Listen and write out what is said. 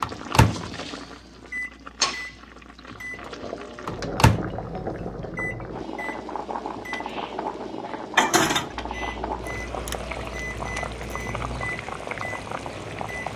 (no speech)